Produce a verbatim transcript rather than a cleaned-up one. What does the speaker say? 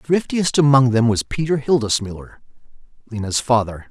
Thriftiest among them was Peter Hildesmuller, Lena's father.